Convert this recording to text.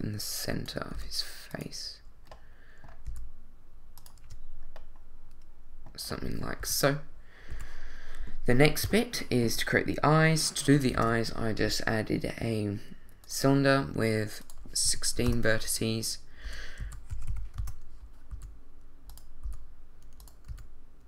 in the center of his face. Something like so. The next bit is to create the eyes. To do the eyes, I just added a cylinder with 16 vertices.